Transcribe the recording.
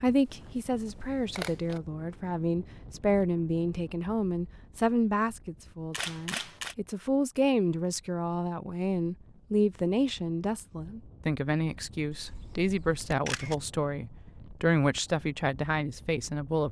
I think he says his prayers to the dear Lord for having spared him being taken home in 7 baskets full of time. It's a fool's game to risk your all that way and leave the nation desolate. Think of any excuse. Daisy burst out with the whole story, during which Stuffy tried to hide his face in a bowl of